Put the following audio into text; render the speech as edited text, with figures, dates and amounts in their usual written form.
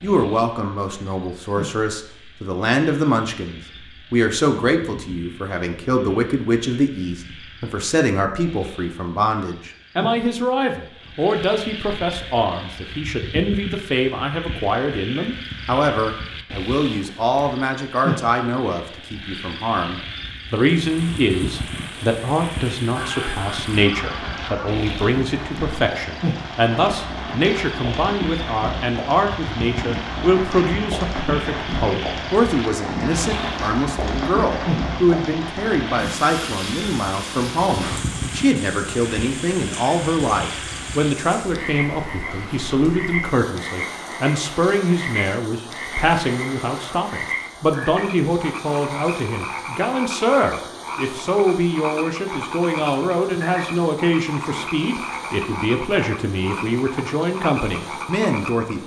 You are welcome, most noble sorceress, to the land of the Munchkins. We are so grateful to you for having killed the Wicked Witch of the East and for setting our people free from bondage. Am I his rival, or does he profess arms that he should envy the fame I have acquired in them? However, I will use all the magic arts I know of to keep you from harm. The reason is that art does not surpass nature, but only brings it to perfection, and thus nature combined with art and art with nature will produce a perfect poem. Dorothy was an innocent, harmless little girl who had been carried by a cyclone many miles from home. She had never killed anything in all her life. When the traveler came up with them, he saluted them courteously, and spurring his mare was passing them without stopping. But Don Quixote called out to him, "Gallant sir, if so be your worship is going our road and has no occasion for speed, it would be a pleasure to me if we were to join company." Men, Dorothy